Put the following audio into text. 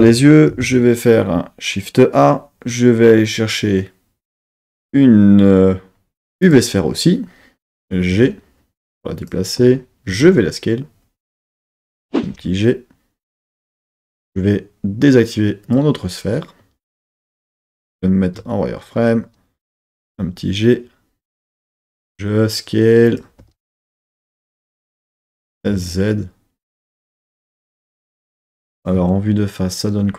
les yeux, je vais faire un Shift A, je vais aller chercher une UV sphère aussi, G, on va la déplacer, je vais la scale, un petit G, je vais désactiver mon autre sphère, je vais me mettre en wireframe, un petit G, je scale, SZ. Alors en vue de face, ça donne quoi?